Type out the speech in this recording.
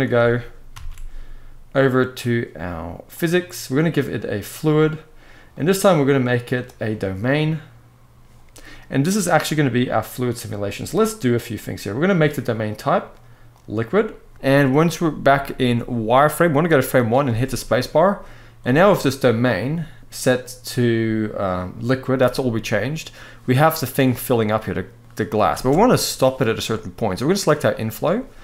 go over to our physics. We're going to give it a fluid, and this time we're going to make it a domain. And this is actually going to be our fluid simulation. So let's do a few things here. We're going to make the domain type liquid. And once we're back in wireframe, we want to go to frame 1 and hit the spacebar. And now with this domain set to liquid, that's all we changed. We have the thing filling up here, the glass, but we want to stop it at a certain point. So we're going to select our inflow.